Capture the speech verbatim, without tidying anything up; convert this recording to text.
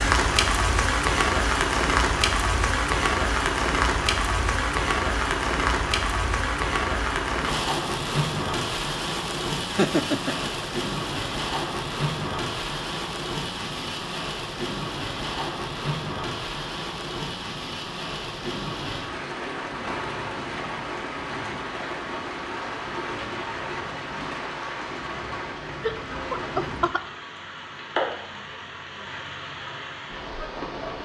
(no speech)